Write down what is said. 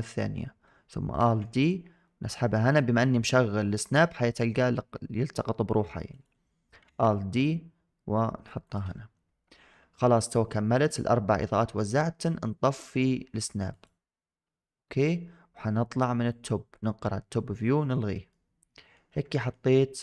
الثانية، ثم Alt D نسحبها هنا. بما اني مشغل السناب حيتلقى يلتقط بروحها يعني. Alt D ونحطها هنا. خلاص تو كملت الأربع إضاءات وزعتن. نطفي السناب. اوكي، وحنطلع من التوب نقرأ التوب فيو نلغيه. هيك حطيت